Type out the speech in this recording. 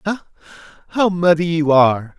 How muddy you are!